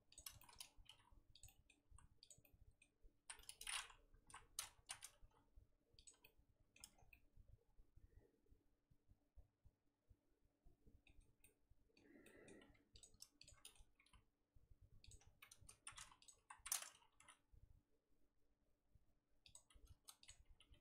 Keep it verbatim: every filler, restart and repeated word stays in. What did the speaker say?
(no speech)